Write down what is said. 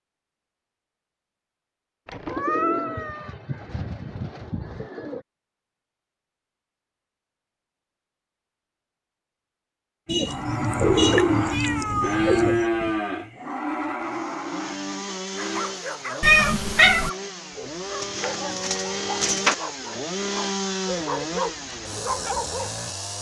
(no speech)